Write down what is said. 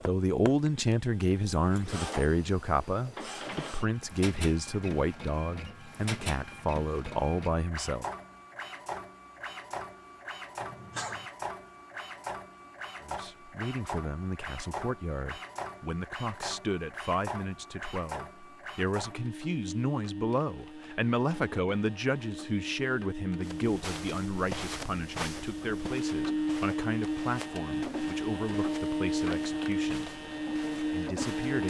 Though the old enchanter gave his arm to the fairy Jocapa, the prince gave his to the white dog, and the cat followed all by himself. Waiting for them in the castle courtyard. When the clock stood at 5 minutes to 12, there was a confused noise below, and Malefico and the judges who shared with him the guilt of the unrighteous punishment took their places on a kind of platform which overlooked the place of execution, and disappeared